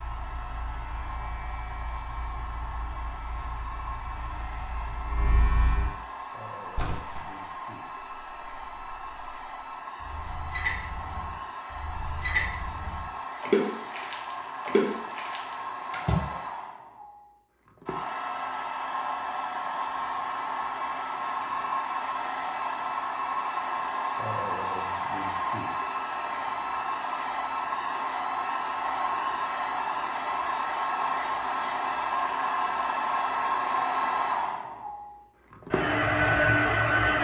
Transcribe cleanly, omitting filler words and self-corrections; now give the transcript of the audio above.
(no speech)